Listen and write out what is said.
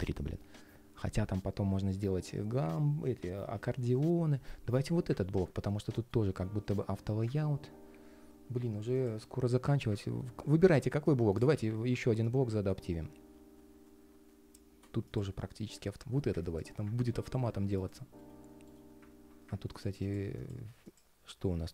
3-то, блин. Хотя там потом можно сделать аккордеоны. Давайте вот этот блок, потому что тут тоже как будто бы автолейаут. Блин, уже скоро заканчивать. Выбирайте, какой блок. Давайте еще один блок заадаптивим. Тут тоже практически вот это давайте. Там будет автоматом делаться. А тут, кстати, что у нас